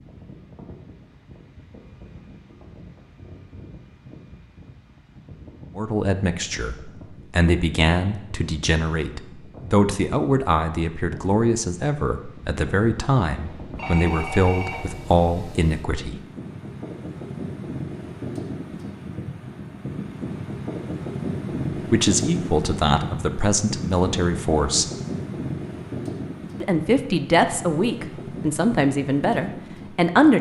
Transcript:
Mortal admixture, and they began to degenerate, though to the outward eye they appeared glorious as ever at the very time when they were filled with all iniquity. Which is equal to that of the present military force. And 50 deaths a week, and sometimes even better, and under